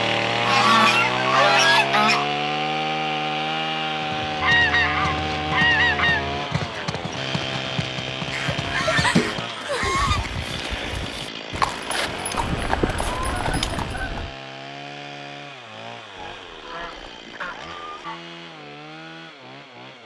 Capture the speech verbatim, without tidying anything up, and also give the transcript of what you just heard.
(no speech)